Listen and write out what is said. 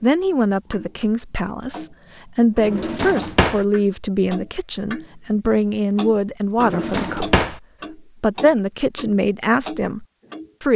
Then he went up to the king's palace and begged first for leave to be in the kitchen and bring in wood and water for the cook. But then the kitchen maid asked him,